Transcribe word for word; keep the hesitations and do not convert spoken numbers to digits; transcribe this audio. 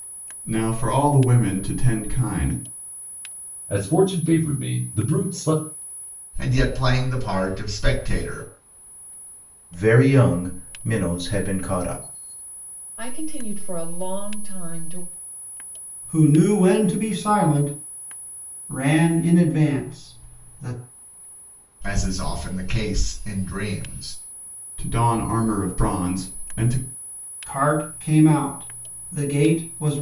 Now for all the women to tend kine. As fortune favored me, the brute slept. And yet playing the part of spectator. Very young, Minos had been caught up. I continued for a long time to... Who knew when to be silent, ran in advance. The... As is often the case in dreams. To don armor of bronze, and to... Cart came out. The gate was